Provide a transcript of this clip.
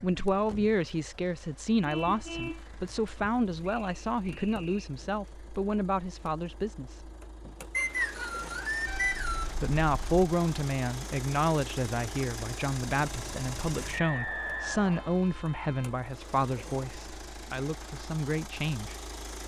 When 12 years he scarce had seen, I lost him, but so found as well I saw he could not lose himself, but went about his father's business. But now full grown to man, acknowledged as I hear by John the Baptist and in public shown, son owned from heaven by his father's voice, I look for some great change.